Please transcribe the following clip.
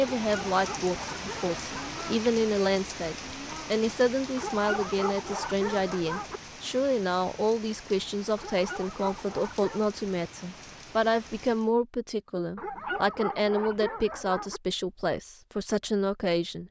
never have liked water before, even in a landscape. And he suddenly smiled again at the strange idea. Surely now all these questions of taste and comfort ought not to matter. But I've become more particular, like an animal that picks out a special place for such an occasion.